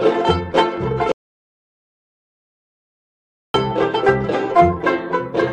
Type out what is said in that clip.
(no speech)